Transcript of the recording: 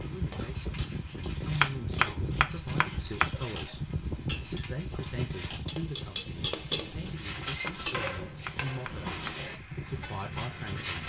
illumination and themselves provided silk colours, which they presented to the company, painted with different ornaments and mottos, supplied by Franklin.